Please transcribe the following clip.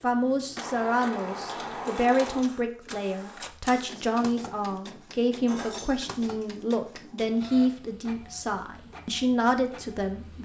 Vamos, Serranos!" The baritone bricklayer touched Johnny's arm, gave him a questioning look, then heaved a deep sigh. She nodded to them.